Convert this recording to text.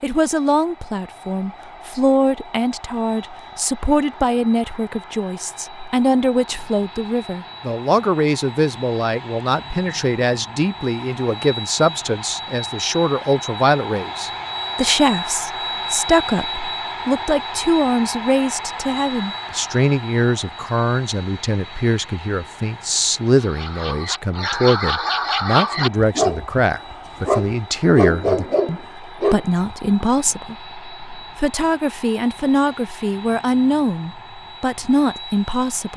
It was a long platform, floored and tarred, supported by a network of joists, and under which flowed the river. The longer rays of visible light will not penetrate as deeply into a given substance as the shorter ultraviolet rays. The shafts, stuck up, looked like two arms raised to heaven. The straining ears of Carnes and Lieutenant Pierce could hear a faint slithering noise coming toward them, not from the direction of the crack, but from the interior of the... But not impossible. Photography and phonography were unknown, but not impossible.